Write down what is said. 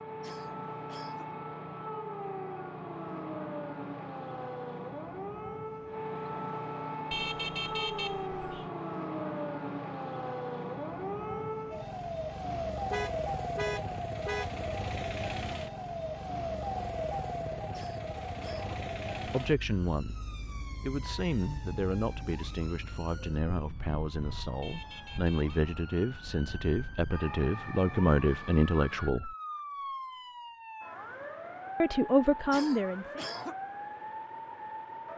Objection 1. It would seem that there are not to be distinguished 5 genera of powers in a soul, namely vegetative, sensitive, appetitive, locomotive, and intellectual. To overcome their